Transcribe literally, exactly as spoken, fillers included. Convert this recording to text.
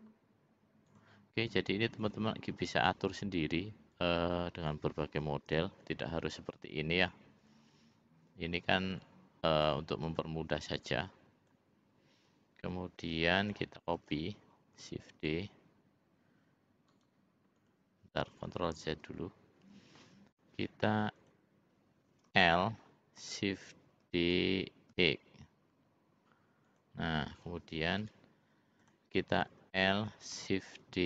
Oke, jadi ini teman-teman bisa atur sendiri eh, dengan berbagai model, tidak harus seperti ini ya. Ini kan eh, untuk mempermudah saja. Kemudian kita copy, Shift D. Ntar Ctrl Z dulu. Kita L, Shift D, E. Nah, kemudian kita L, Shift D,